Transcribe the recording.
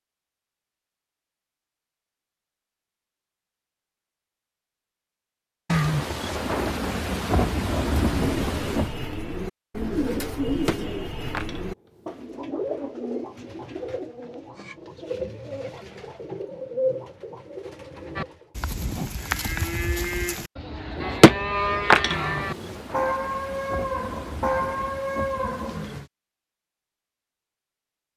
(no speech)